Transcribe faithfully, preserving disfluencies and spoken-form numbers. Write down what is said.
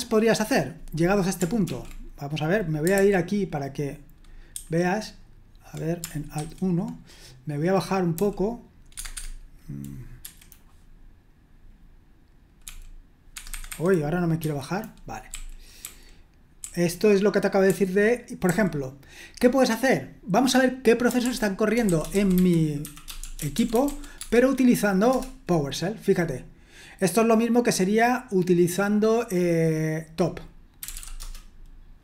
podrías hacer llegados a este punto? Vamos a ver, me voy a ir aquí para que veas, a ver, en Alt uno, me voy a bajar un poco. Uy, ahora no me quiero bajar, vale. Esto es lo que te acabo de decir de, por ejemplo, ¿qué puedes hacer? Vamos a ver qué procesos están corriendo en mi equipo, pero utilizando PowerShell, fíjate. Esto es lo mismo que sería utilizando eh, top.